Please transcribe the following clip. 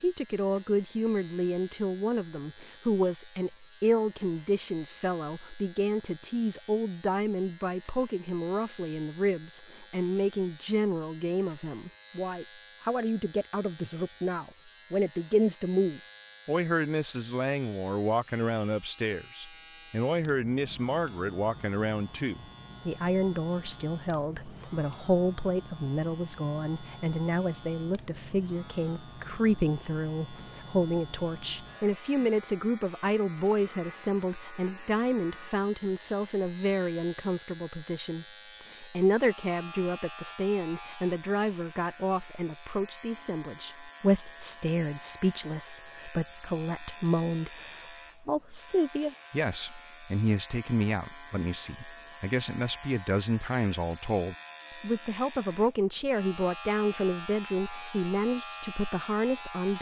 He took it all good-humoredly until one of them, who was an ill-conditioned fellow, began to tease old Diamond by poking him roughly in the ribs and making general game of him. "Why, how are you to get out of this rook now, when it begins to move?" I heard Mrs. Langmore walking around upstairs, and I heard Miss Margaret walking around too. The iron door still held, but a whole plate of metal was gone, and now as they looked a figure came creeping through, holding a torch. In a few minutes a group of idle boys had assembled, and Diamond found himself in a very uncomfortable position. Another cab drew up at the stand, and the driver got off and approached the assemblage. West stared, speechless, but Colette moaned, "Oh, Sylvia." "Yes, and he has taken me out. Let me see. I guess it must be a dozen times all told." With the help of a broken chair he brought down from his bedroom, he managed to put the harness on